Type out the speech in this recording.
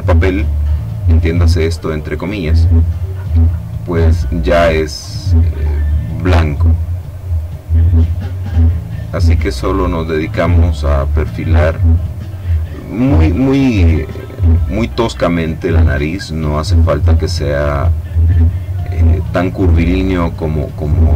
papel, entiéndase esto entre comillas, pues ya es blanco. Así que solo nos dedicamos a perfilar muy toscamente la nariz. No hace falta que sea tan curvilíneo como